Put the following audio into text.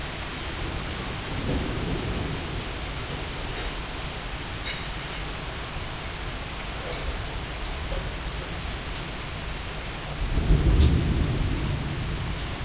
(no speech)